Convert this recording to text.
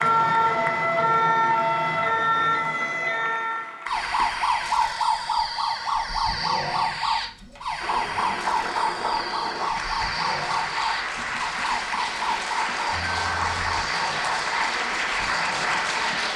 (no speech)